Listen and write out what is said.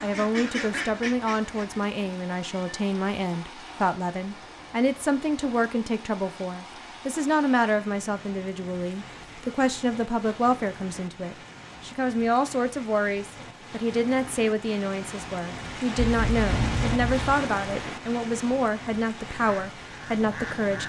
I have only to go stubbornly on towards my aim, and I shall attain my end, thought Levin. And it's something to work and take trouble for. This is not a matter of myself individually. The question of the public welfare comes into it. She caused me all sorts of worries. But he did not say what the annoyances were. He did not know, had never thought about it, and what was more, had not the power, had not the courage